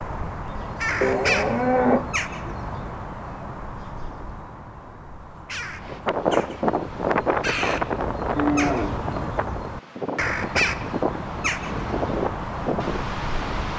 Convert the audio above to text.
(no speech)